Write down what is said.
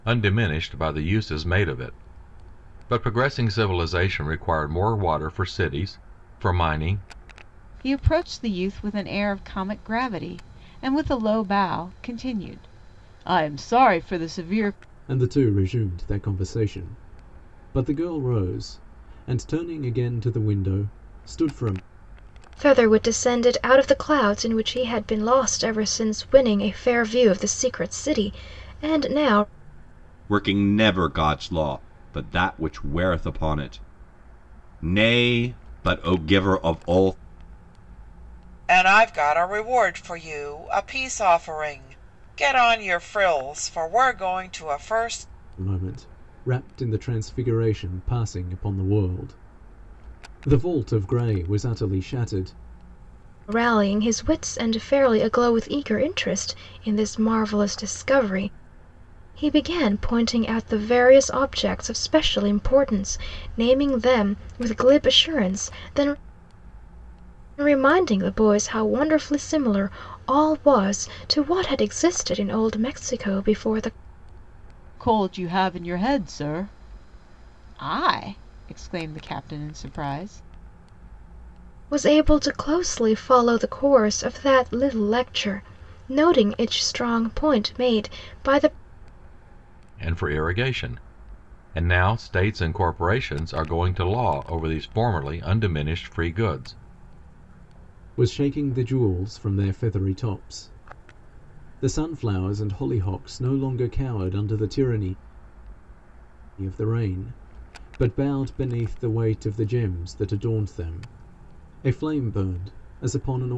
undiminished by the uses made of it. But progressing civilization required more water for cities, for mining. He approached the youth with an air of comic gravity, and with a low bow, continued, "I am sorry for the severe—" And the two resumed their conversation. But the girl rose, and turning again to the window, stood for a moment. Featherwood descended out of the clouds in which he had been lost ever since winning a fair view of the secret city, and now working never God's law, but that which weareth upon it. Nay, but, O giver of all— And I've got a reward for you, a peace offering. Get on your frills, for we're going to a first— moment, wrapped in the transfiguration passing upon the world. The vault of grey was utterly shattered. Rallying his wits and fairly aglow with eager interest in this marvellous discovery, he began pointing out the various objects of special importance, naming them with glib assurance, then reminding the boys how wonderfully similar all was to what had existed in old Mexico before the cold you have in your head, sir. I? Exclaimed the captain in surprise. Was able to closely follow the course of that little lecture, noting each strong point made by the and for irrigation. And now states and corporations are going to law over these formerly undiminished free goods. Was shaking the jewels from their feathery tops. The sunflowers and hollyhocks no longer cowered under the tyranny of the rain, but bowed beneath the weight of the gems that adorned them. A flame burned as upon an